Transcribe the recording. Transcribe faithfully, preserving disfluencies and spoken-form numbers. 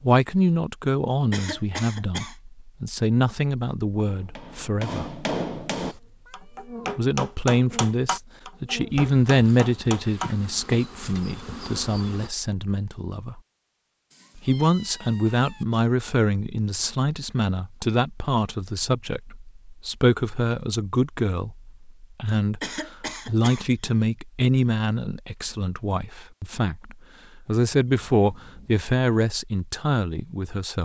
Why can you not go on as we have done and say nothing about the word forever? Was it not plain from this that she even then meditated an escape from me to some less sentimental lover? He once, and without my referring in the slightest manner to that part of the subject, spoke of her as a good girl and likely to make any man an excellent wife. In fact, as I said before, the affair rests entirely with herself.